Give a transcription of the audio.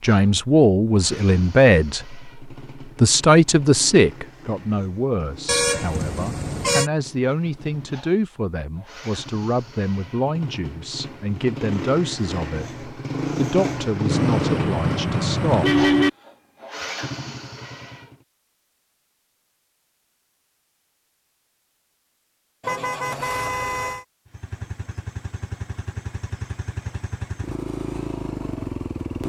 James Wall was ill in bed. The state of the sick got no worse, however, and as the only thing to do for them was to rub them with lime juice and give them doses of it, the doctor was not obliged to stop.